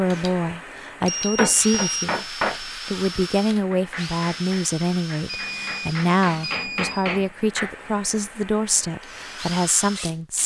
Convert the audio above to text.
were a boy, I'd go to sea with you. It would be getting away from bad news at any rate, and now there's hardly a creature that crosses the doorstep that has something